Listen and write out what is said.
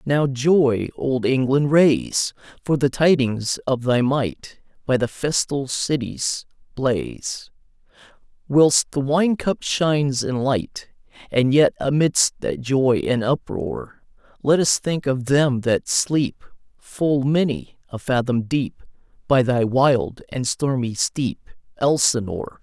Now joy, old England, raise, for the tidings of thy might by the festal cities blaze. Whilst the wine cup shines in light, and yet amidst that joy and uproar, let us think of them that sleep, full many a fathom deep, by thy wild and stormy steep, Elsinore.